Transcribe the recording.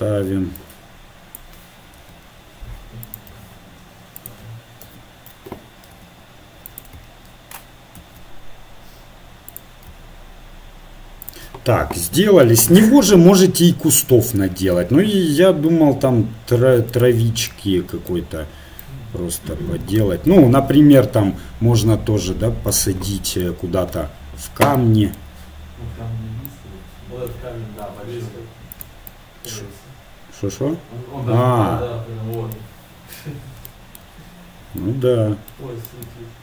ставим так, сделали. С него же можете и кустов наделать. Ну и я думал там травички какой-то просто поделать. Ну, например, там можно тоже, да, посадить куда-то в камни. Шо? Ну да.